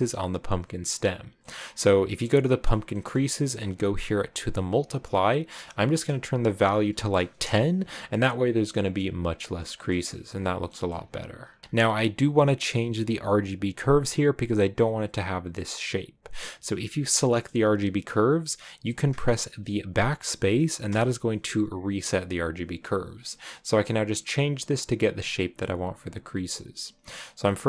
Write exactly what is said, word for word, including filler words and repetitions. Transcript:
on the pumpkin stem. So if you go to the pumpkin creases and go here to the multiply, I'm just going to turn the value to like ten, and that way there's going to be much less creases, and that looks a lot better. Now I do want to change the R G B curves here because I don't want it to have this shape. So if you select the R G B curves, you can press the backspace, and that is going to reset the R G B curves. So I can now just change this to get the shape that I want for the creases. So I'm first